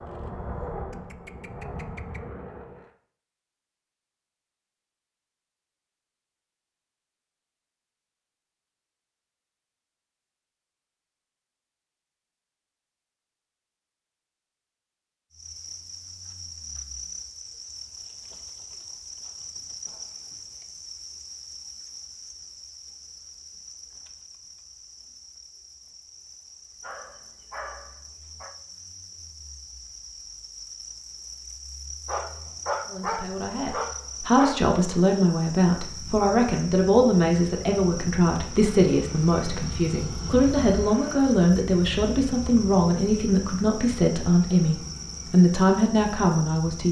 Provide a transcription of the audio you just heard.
To pay what I had. Hardest job was to learn my way about, for I reckon that of all the mazes that ever were contrived, this city is the most confusing. Clorinda had long ago learned that there was sure to be something wrong in anything that could not be said to Aunt Emmy, and the time had now come when I was to